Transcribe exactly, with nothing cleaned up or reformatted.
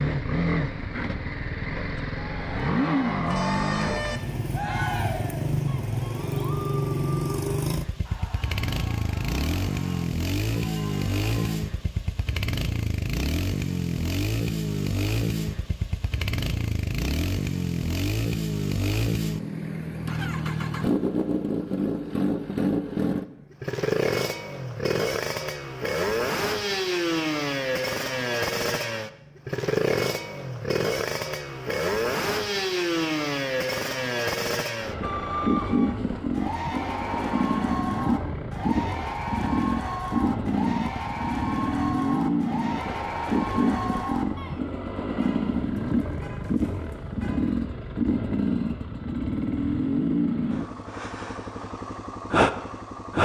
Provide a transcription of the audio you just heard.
(no speech)